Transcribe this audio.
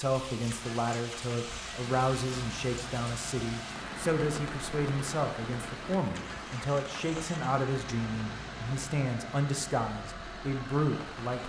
himself against the latter till it arouses and shakes down a city, so does he persuade himself against the former until it shakes him out of his dreaming, and he stands undisguised, a brute like